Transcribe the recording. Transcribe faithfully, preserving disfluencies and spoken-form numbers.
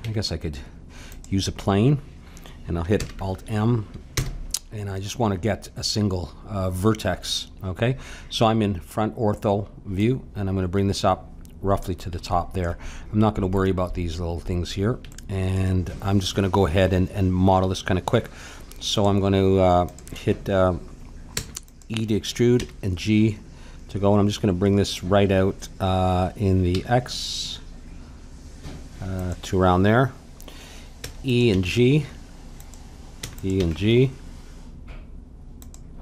I guess I could use a plane, and I'll hit Alt M, and I just want to get a single uh, vertex. Okay, so I'm in front ortho view, and I'm going to bring this up roughly to the top there. I'm not going to worry about these little things here, and I'm just going to go ahead and, and model this kind of quick. So I'm going to uh, hit uh, E to extrude and G to go, and I'm just going to bring this right out uh, in the X uh, to around there. E and G, E and G,